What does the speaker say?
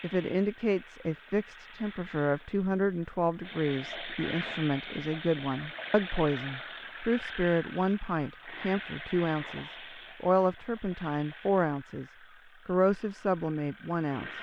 If it indicates a fixed temperature of 212 degrees, the instrument is a good one. Bug poison. Proof spirit 1 pint, camphor 2 ounces, oil of turpentine 4 ounces, corrosive sublimate 1 ounce.